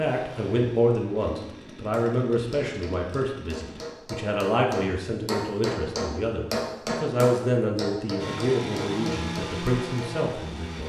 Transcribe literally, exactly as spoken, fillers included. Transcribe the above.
In fact, I went more than once, but I remember especially my first visit, which had a livelier sentimental interest than the other, because I was then under the agreeable illusion that the prince himself had been